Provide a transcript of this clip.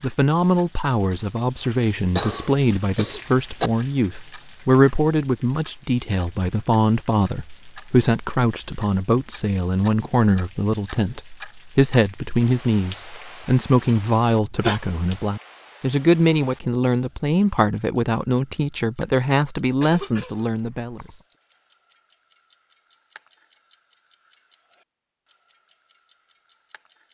The phenomenal powers of observation displayed by this firstborn youth were reported with much detail by the fond father, who sat crouched upon a boat sail in one corner of the little tent, his head between his knees, and smoking vile tobacco in a black. There's a good many what can learn the playing part of it without no teacher, but there has to be lessons to learn the bellers.